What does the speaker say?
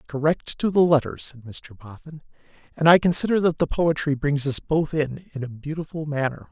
"Correct to the letter," said Mr. Boffin, "and I consider that the poetry brings us both in a beautiful manner."